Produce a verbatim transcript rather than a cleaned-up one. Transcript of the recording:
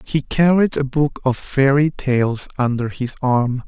He carried a book of fairy tales under his arm.